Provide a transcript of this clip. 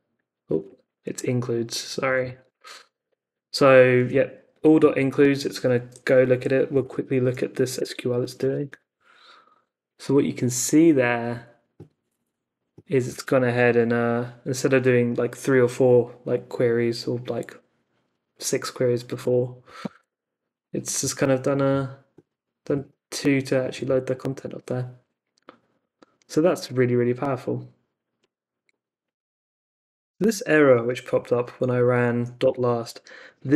It's includes, sorry. So yeah, all.includes, it's going to go look at it. We'll quickly look at this SQL it's doing. So what you can see there is it's gone ahead and instead of doing like 3 or 4 like queries or like 6 queries before, it's just kind of done 2 to actually load the content up there. So that's really, really powerful. This error which popped up when I ran .last,